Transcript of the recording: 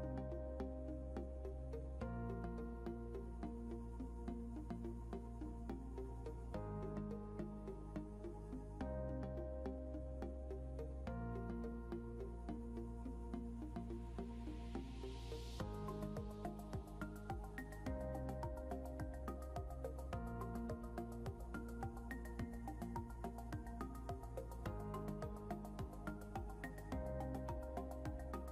(no speech)